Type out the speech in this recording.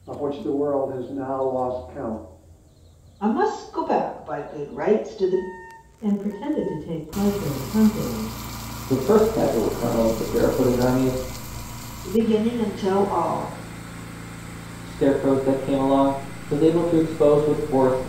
of which the world has now lost count. I must go back by good rights to the... and pretended to take pleasure in hunting. The first capital kernel of the barefooted army. The beginning until all. Scarecrows that came along was able to expose with force